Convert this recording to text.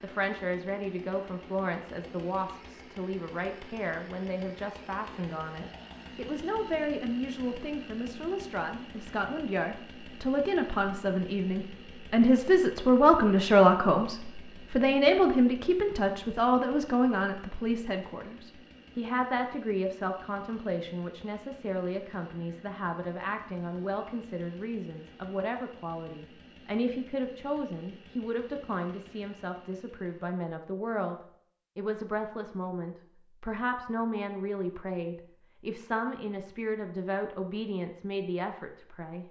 The French are as ready to go from Florence as the wasps to leave a ripe pear when they have just fastened on it. It was no very unusual thing for Mr. Lestrade, of Scotland Yard, to look in upon us of an evening, and his visits were welcome to Sherlock Holmes, for they enabled him to keep in touch with all that was going on at the police headquarters. He had that degree of self-contemplation which necessarily accompanies the habit of acting on well-considered reasons, of whatever quality, and if he could have chosen, he would have declined to see himself disapproved by men of the world. It was a breathless moment. Perhaps no man really prayed, if some in a spirit of devout obedience made the effort to pray.